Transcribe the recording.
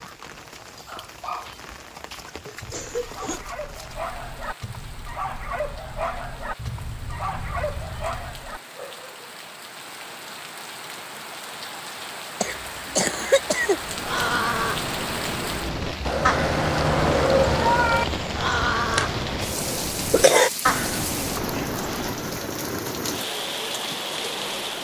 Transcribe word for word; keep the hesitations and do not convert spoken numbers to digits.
(no speech)